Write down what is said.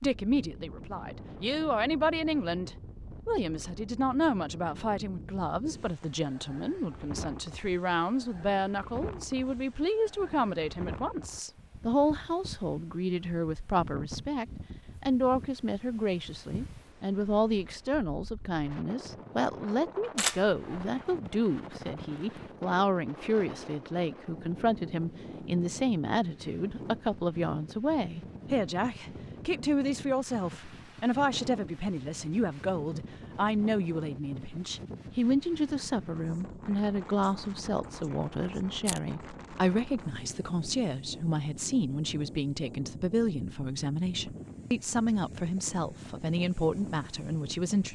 Dick immediately replied, "You or anybody in England." William said he did not know much about fighting with gloves, but if the gentleman would consent to 3 rounds with bare knuckles, he would be pleased to accommodate him at once. The whole household greeted her with proper respect, and Dorcas met her graciously, and with all the externals of kindness. "Well, let me go, that will do," said he, glowering furiously at Lake, who confronted him in the same attitude a couple of yards away. "Here, Jack, keep 2 of these for yourself, and if I should ever be penniless and you have gold, I know you will aid me in a pinch." He went into the supper-room and had a glass of seltzer water and sherry. I recognized the concierge, whom I had seen when she was being taken to the pavilion for examination. Summing up for himself of any important matter in which he was interested.